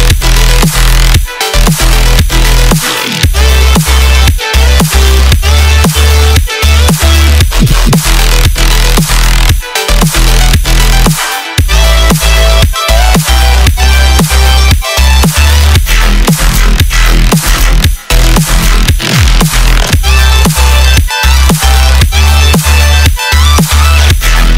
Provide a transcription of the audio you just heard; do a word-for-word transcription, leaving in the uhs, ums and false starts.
(no speech)